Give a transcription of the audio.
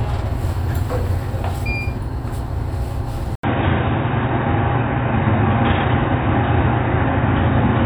(no speech)